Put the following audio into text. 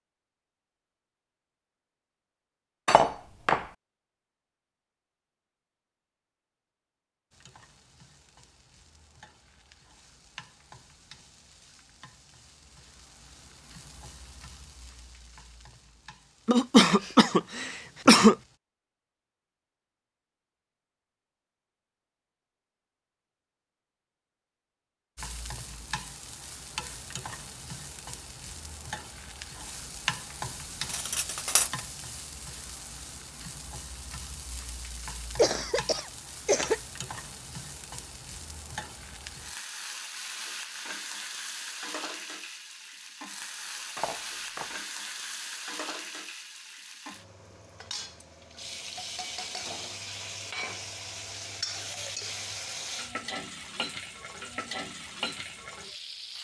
(no speech)